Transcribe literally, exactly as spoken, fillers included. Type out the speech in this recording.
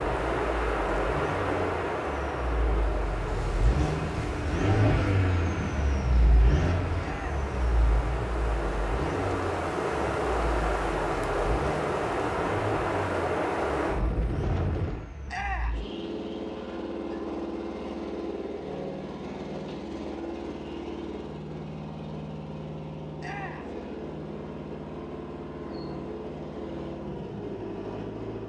(no speech)